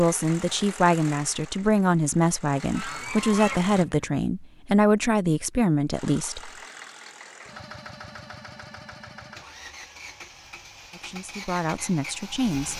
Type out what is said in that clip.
Wilson, the chief wagon master, to bring on his mess wagon, which was at the head of the train, and I would try the experiment at least. He brought out some extra chains.